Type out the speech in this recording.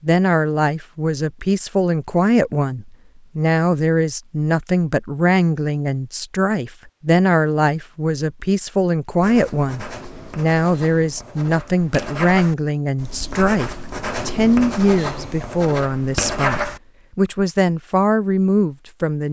Then our life was a peaceful and quiet one. Now there is nothing but wrangling and strife. Then our life was a peaceful and quiet one. Now there is nothing but wrangling and strife. 10 years before on this spot, which was then far removed from the